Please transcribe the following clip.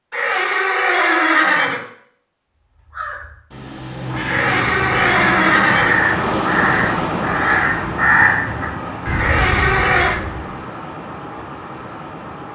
(no speech)